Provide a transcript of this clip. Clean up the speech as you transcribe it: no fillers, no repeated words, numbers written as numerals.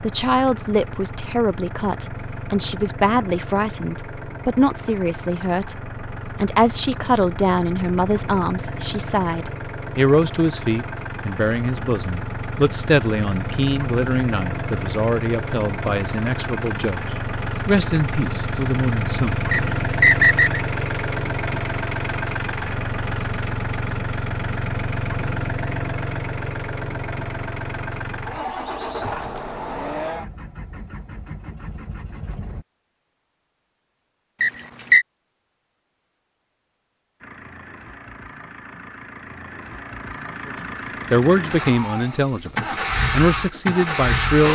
The child's lip was terribly cut, and she was badly frightened, but not seriously hurt. And as she cuddled down in her mother's arms, she sighed. He rose to his feet, and baring his bosom, looked steadily on the keen, glittering knife that was already upheld by his inexorable judge. Rest in peace till the morning sun. Their words became unintelligible, and were succeeded by shrill